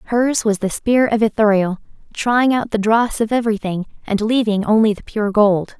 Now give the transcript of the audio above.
Hers was the spear of Ithuriel, trying out the dross of everything and leaving only the pure gold.